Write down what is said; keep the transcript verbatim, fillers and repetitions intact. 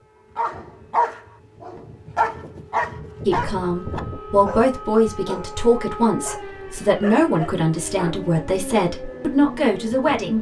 Keep calm, while both boys began to talk at once, so that no one could understand a word they said. Would not go to the wedding.